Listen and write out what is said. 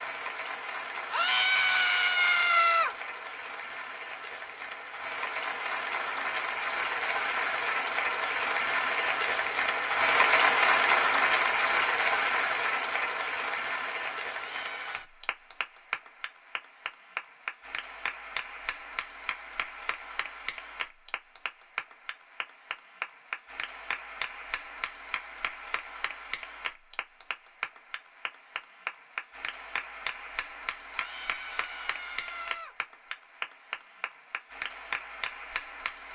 (no speech)